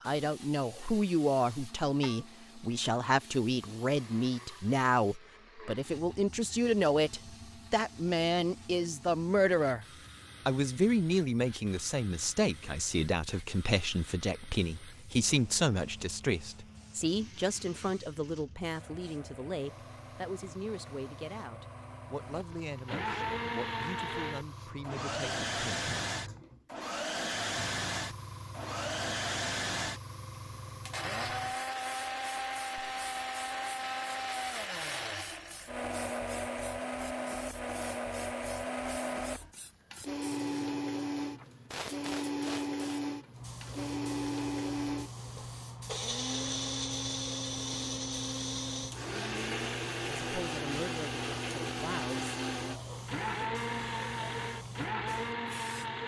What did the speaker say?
I don't know who you are who tell me we shall have to eat red meat now, but if it will interest you to know it, that man is the murderer. I was very nearly making the same mistake, I said, out of compassion for Jack Penny. He seemed so much distressed. See, just in front of the little path leading to the lake, that was his nearest way to get out. What lovely animation, what beautiful unpremeditated painting.